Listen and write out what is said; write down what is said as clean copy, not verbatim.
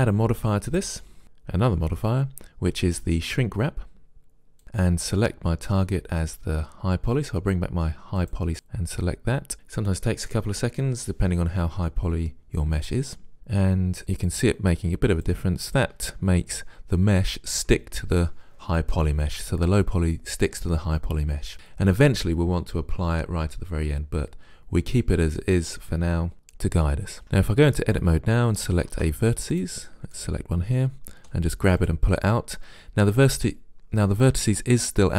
Add a modifier to this, another modifier, which is the shrink wrap, and select my target as the high poly. So I'll bring back my high poly and select that. Sometimes takes a couple of seconds depending on how high poly your mesh is. And you can see it making a bit of a difference. That makes the mesh stick to the high poly mesh. So the low poly sticks to the high poly mesh. And eventually we'll want to apply it right at the very end, but we keep it as it is for now to guide us. Now if I go into edit mode now and select a vertices, let's select one here and just grab it and pull it out. Now the vertices is still